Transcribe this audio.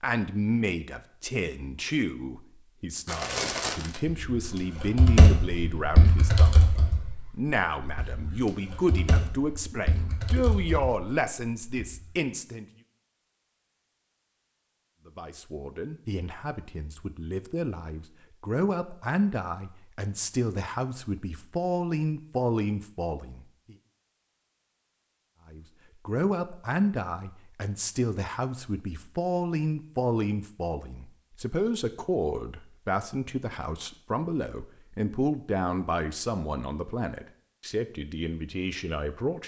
And made of tin, too, he snarled, contemptuously bending the blade round his thumb. Now, madam, you'll be good enough to explain. Do your lessons this instant. The Vice Warden. The inhabitants would live their lives, grow up and die, and still the house would be falling. Grow up and die, and still the house would be falling. Suppose a cord fastened to the house from below and pulled down by someone on the planet accepted the invitation I brought